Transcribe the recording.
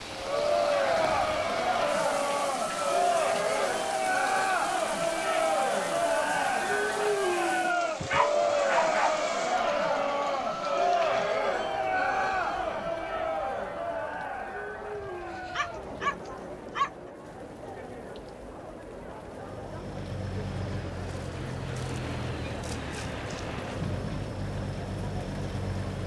(no speech)